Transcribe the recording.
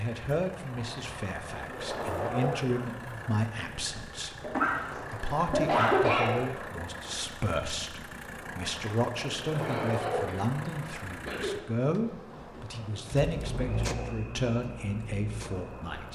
I had heard from Mrs. Fairfax in the interim of my absence. The party at the Hall was dispersed. Mr. Rochester had left for London 3 weeks ago, but he was then expected to return in a fortnight.